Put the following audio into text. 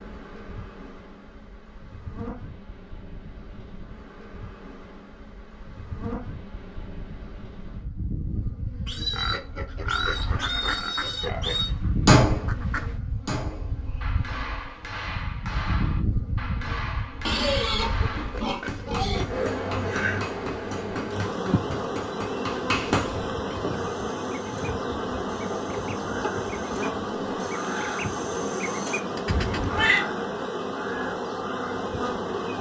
(no speech)